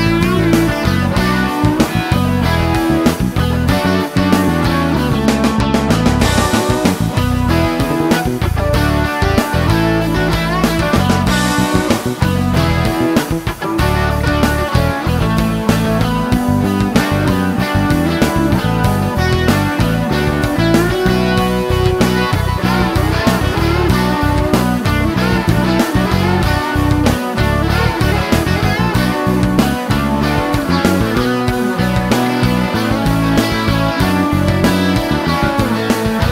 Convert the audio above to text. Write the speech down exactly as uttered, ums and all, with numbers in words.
(no speech)